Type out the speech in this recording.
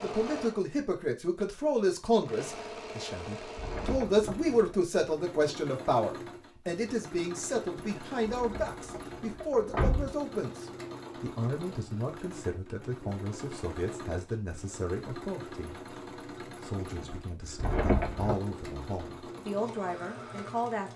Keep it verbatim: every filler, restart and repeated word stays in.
The political hypocrites who control this Congress, he shouted, told us we were to settle the question of power, and it is being settled behind our backs, before the Congress opens. The Army does not consider that the Congress of Soviets has the necessary authority. Soldiers began to stand up all over the hall. The old driver, and called after